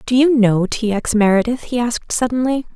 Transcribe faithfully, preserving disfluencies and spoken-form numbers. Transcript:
"Do you know T X Meredith?" he asked suddenly.